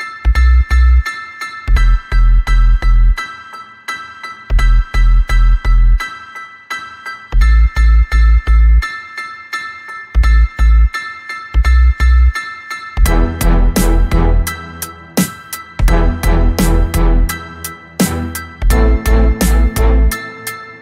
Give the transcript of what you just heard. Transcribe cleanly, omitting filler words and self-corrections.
(no speech)